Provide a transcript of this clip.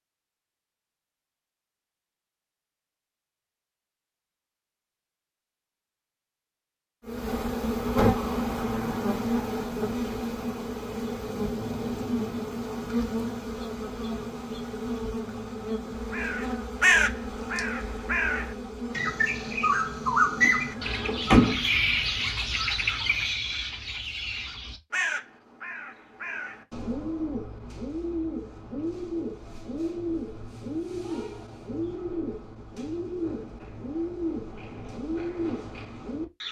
(no speech)